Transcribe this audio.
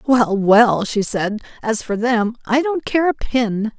Well, well, she said, as for them, I don't care a pin.